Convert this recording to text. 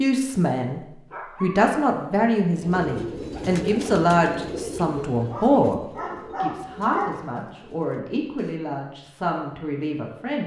Useman, who does not value his money and gives a large sum to a whore, gives half as much or an equally large sum to relieve a friend,